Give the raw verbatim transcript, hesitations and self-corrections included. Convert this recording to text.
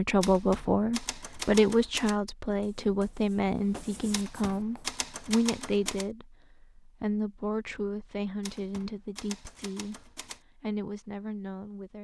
trouble before, but it was child's play to what they meant in seeking a comb. Win it they did, and the boar truth they hunted into the deep sea, and it was never known whither